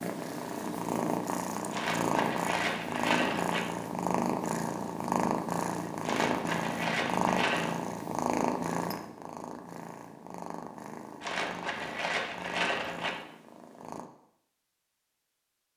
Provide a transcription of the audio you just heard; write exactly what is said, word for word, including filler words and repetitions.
(no speech)